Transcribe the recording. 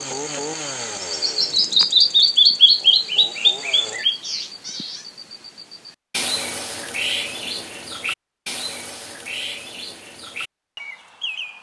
(no speech)